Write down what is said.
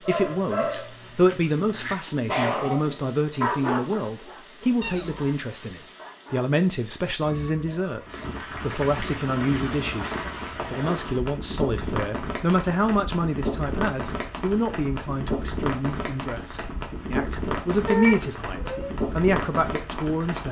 If it won't, though it be the most fascinating or the most diverting thing in the world, he will take little interest in it. The Alimentive specialises in desserts, the thoracic in unusual dishes, but the Muscular wants solid fare. No matter how much money this type has, he will not be inclined to extremes in dress. The Actor was of diminutive height, and the Acrobat looked tall and stout.